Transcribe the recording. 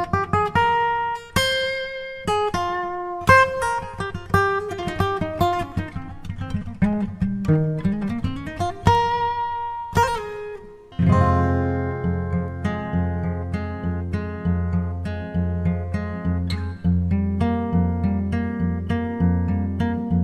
(no speech)